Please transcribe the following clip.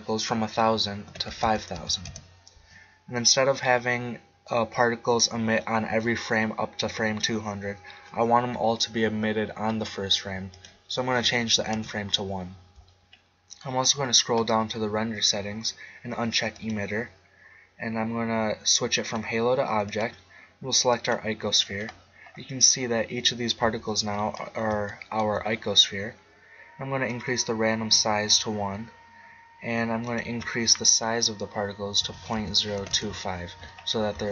goes from 1,000 to 5,000. And instead of having particles emit on every frame up to frame 200, I want them all to be emitted on the first frame. So I'm going to change the end frame to 1. I'm also going to scroll down to the render settings and uncheck emitter, and I'm going to switch it from halo to object. We'll select our icosphere. You can see that each of these particles now are our icosphere. I'm going to increase the random size to 1, and I'm going to increase the size of the particles to 0.025 so that they're